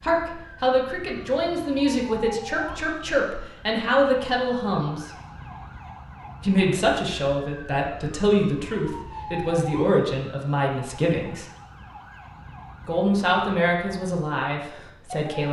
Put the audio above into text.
Hark! How the cricket joins the music with its chirp, chirp, chirp, and how the kettle hums. He made such a show of it that, to tell you the truth, it was the origin of my misgivings. Golden South Americas was alive, said Caleb.